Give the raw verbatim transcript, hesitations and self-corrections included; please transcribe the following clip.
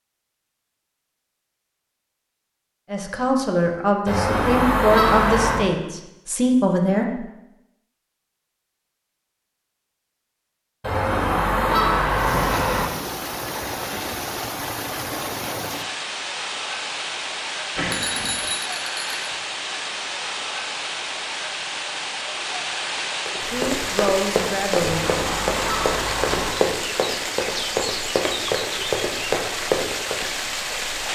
As counselor of the Supreme Court of the state. See over there? Truth rose readily.